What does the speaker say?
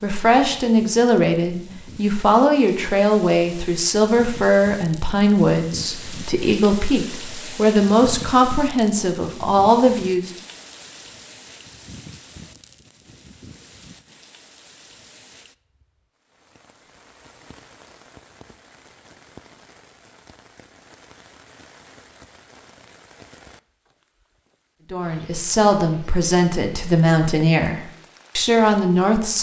Refreshed and exhilarated, you follow your trail way through silver fir and pine woods to Eagle Peak, where the most comprehensive of all the views adorned is seldom presented to the mountaineer. On the north